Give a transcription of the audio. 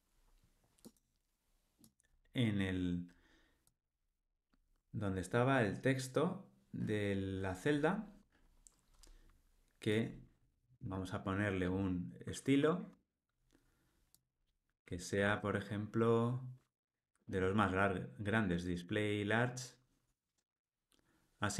donde estaba el texto de la celda, que vamos a ponerle un estilo que sea, por ejemplo, de los más grandes, display large.